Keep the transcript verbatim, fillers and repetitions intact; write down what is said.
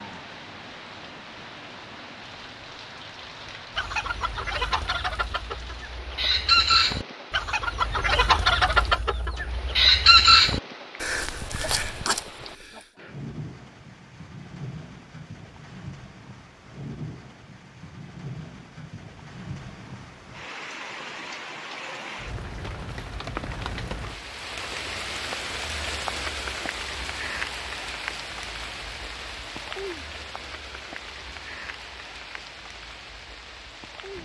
(no speech)